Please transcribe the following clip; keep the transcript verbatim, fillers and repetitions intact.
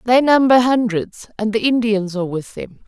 They number hundreds, and the Indians are with them.